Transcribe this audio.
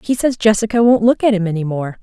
He says Jessica won't look at him anymore.